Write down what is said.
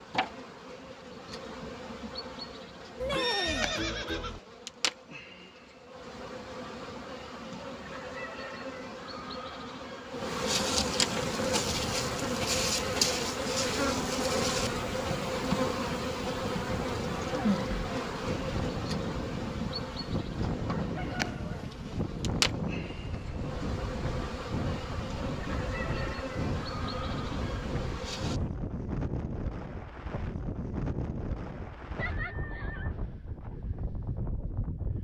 (no speech)